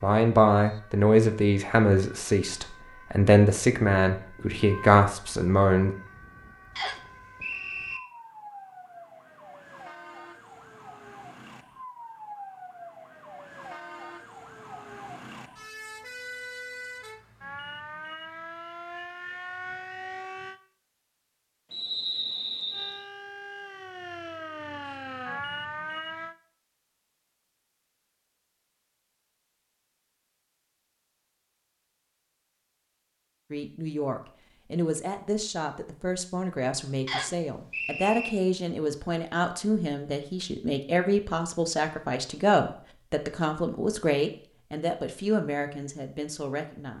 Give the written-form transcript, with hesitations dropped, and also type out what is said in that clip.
By and by, the noise of these hammers ceased, and then the sick man could hear gasps and moans. New York, and it was at this shop that the first phonographs were made for sale. At that occasion, it was pointed out to him that he should make every possible sacrifice to go, that the compliment was great, and that but few Americans had been so recognized.